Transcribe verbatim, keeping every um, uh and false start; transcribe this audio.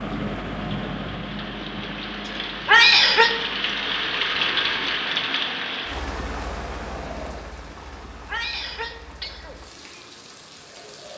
(no speech)